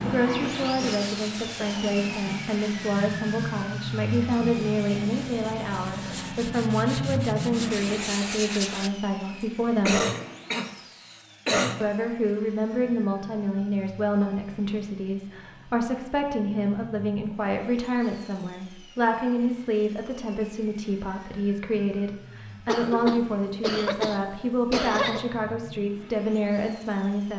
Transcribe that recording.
Grocery store, the residents of Friendswood and the Flores Humboldt Cottage might be found at nearly any daylight hour, with from 1 to a dozen curious eyed gazers on the sidewalk before them. However, who, remembering the multimillionaire's well-known eccentricities, are suspecting him of living in quiet retirement somewhere, laughing in his sleeve at the tempest in the teapot that he has created, and that long before the 2 years are up he will be back on Chicago streets, debonair and smiling as ever.